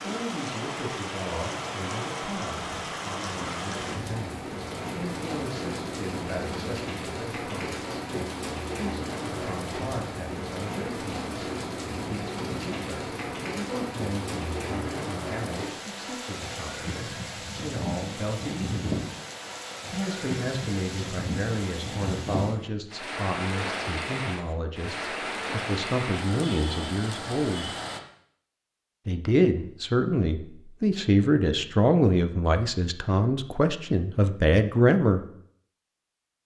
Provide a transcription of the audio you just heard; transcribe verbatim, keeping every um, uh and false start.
Has been estimated by various ornithologists, botanists, and entomologists that the stuff is millions of years old. They did, certainly. They favored as strongly of mice as Tom's question of bad grammar.